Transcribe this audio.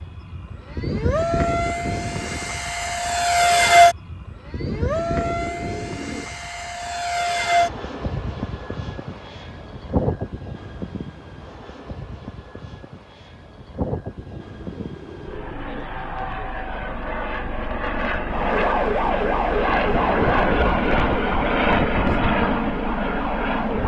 (no speech)